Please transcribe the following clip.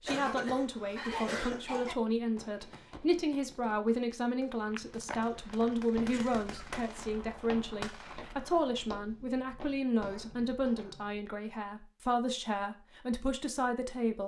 She had but long to wait before the punctual attorney entered, knitting his brow with an examining glance at the stout, blonde woman who rose, curtsying deferentially. A tallish man, with an aquiline nose and abundant iron grey hair. Father's chair, and pushed aside the table